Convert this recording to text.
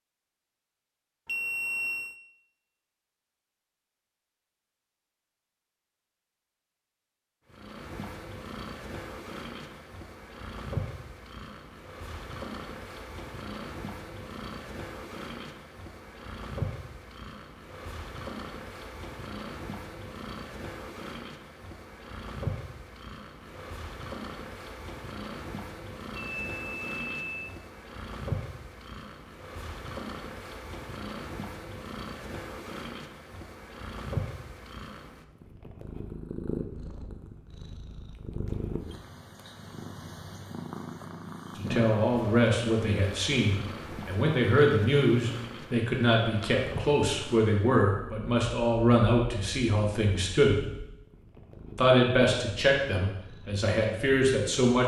Tell all the rest what they had seen, and when they heard the news, they could not be kept close where they were, but must all run out to see how things stood. Thought it best to check them, as I had fears that so much